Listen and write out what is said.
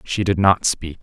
She did not speak.